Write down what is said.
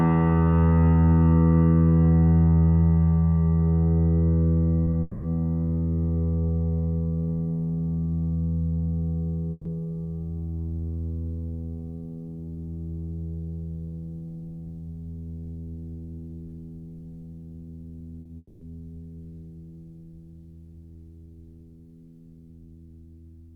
(no speech)